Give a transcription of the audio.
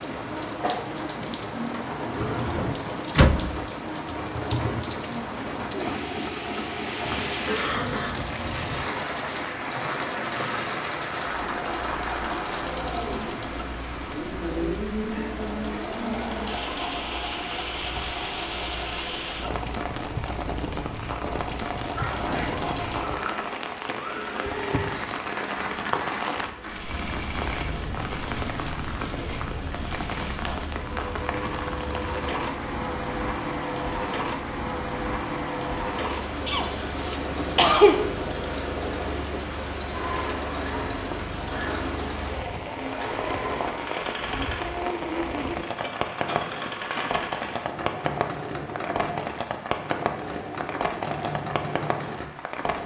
(no speech)